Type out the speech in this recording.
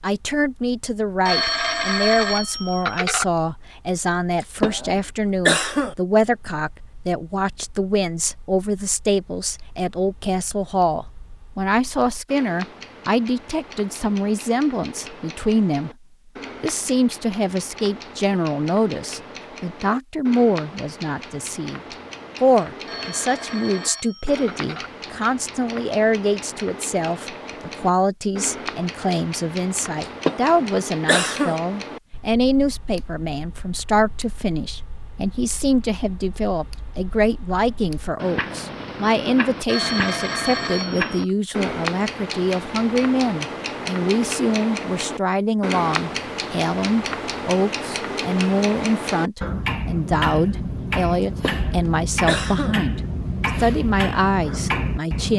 I turned me to the right, and there once more I saw, as on that first afternoon, the weathercock that watched the winds over the stables at Oldcastle Hall. When I saw Skinner, I detected some resemblance between them. This seems to have escaped general notice, but Dr. Moore was not deceived. For, in such mood, stupidity constantly arrogates to itself the qualities and claims of insight. Dowd was a nice fellow, and a newspaper man from start to finish, and he seemed to have developed a great liking for Oakes. My invitation was accepted with the usual alacrity of hungry men, and we soon were striding along, Allen, Oakes, and Moore in front, and Dowd, Elliot, and myself behind. Study my eyes, my chin,